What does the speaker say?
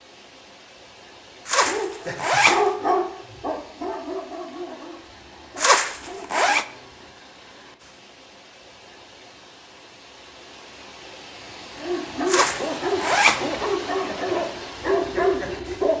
(no speech)